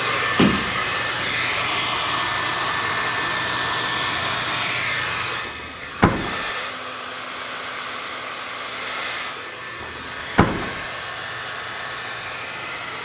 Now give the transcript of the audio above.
(no speech)